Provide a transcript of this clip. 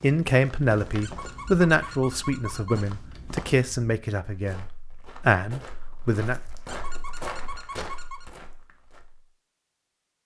In came Penelope, with the natural sweetness of women, to kiss and make it up again. Anne, with the